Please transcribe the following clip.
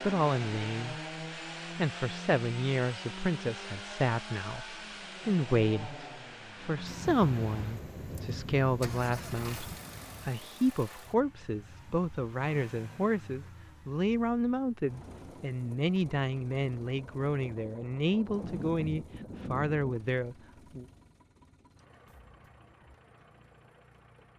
but all in vain. And for 7 years the princess had sat now, and waited for someone to scale the glass mountain. A heap of corpses, both of riders and horses, lay round the mountain, and many dying men lay groaning there, unable to go any farther with their